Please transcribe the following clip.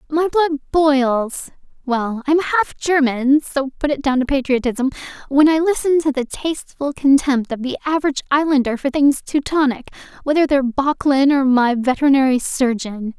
My blood boils. Well, I'm half German, so put it down to patriotism, when I listen to the tasteful contempt of the average islander for things Teutonic, whether they're Bocklin or my veterinary surgeon.